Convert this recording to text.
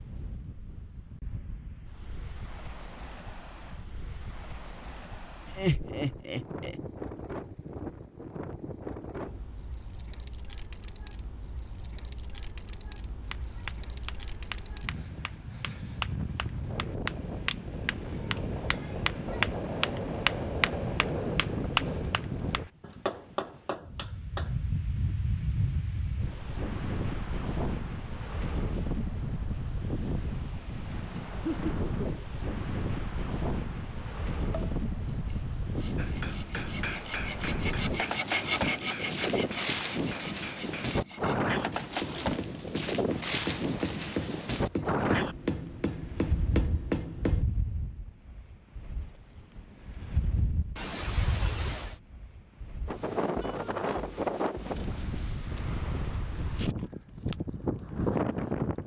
(no speech)